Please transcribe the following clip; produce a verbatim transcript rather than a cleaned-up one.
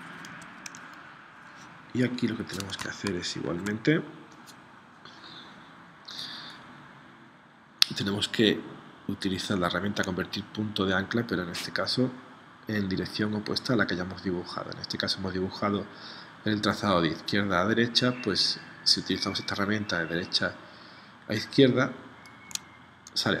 Y aquí lo que tenemos que hacer es igualmente, tenemos que utilizar la herramienta convertir punto de ancla, pero en este caso en dirección opuesta a la que hayamos dibujado. En este caso hemos dibujado el trazado de izquierda a derecha, pues si utilizamos esta herramienta de derecha a izquierda, sale